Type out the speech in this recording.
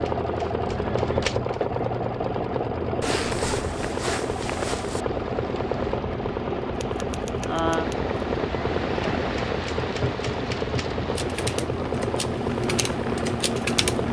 (no speech)